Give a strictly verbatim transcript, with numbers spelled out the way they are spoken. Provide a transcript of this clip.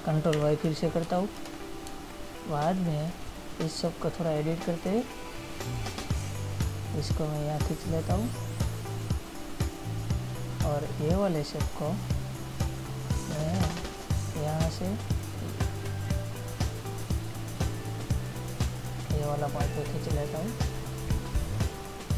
Control Y फिर से करता हूँ। बाद में इस सब को थोड़ा एडिट करते हैं, इसको मैं यहाँ खींच लेता हूँ और ये वाले शेप को मैं यहाँ से ये वाला पार्ट पे खींच लेता हूँ।